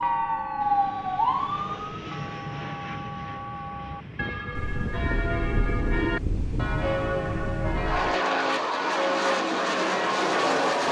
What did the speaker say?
(no speech)